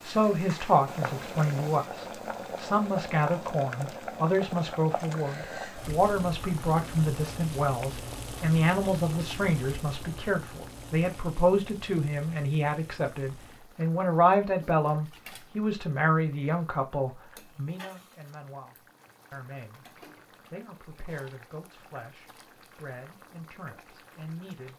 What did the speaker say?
So his talk is explained to us. Some must gather corn, others must go for wood, water must be brought from the distant wells, and the animals of the strangers must be cared for. They had proposed it to him, and he had accepted, and when arrived at Belem, he was to marry the young couple, Mina and Manuel Germain. They are prepared of goat's flesh, bread, and turnips, and kneaded